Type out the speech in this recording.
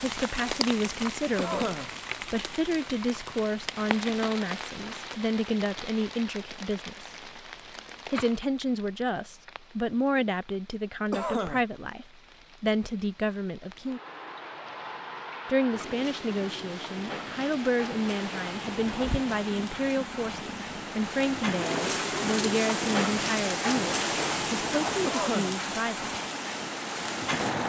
His capacity was considerable, but fitter to discourse on general maxims than to conduct any intricate business. His intentions were just, but more adapted to the conduct of private life than to the government of kings. During the Spanish negotiation, Heidelberg and Mannheim had been taken by the imperial forces, and Frankendale, though the garrison was entirely English, was closely besieged by them.